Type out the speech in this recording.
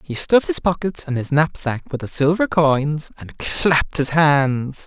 He stuffed his pockets and his knapsack with the silver coins and clapped his hands.